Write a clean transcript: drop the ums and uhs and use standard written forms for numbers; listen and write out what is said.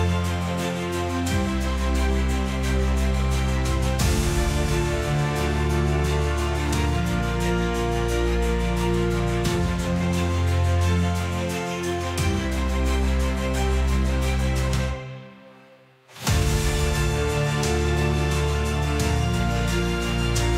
(no speech)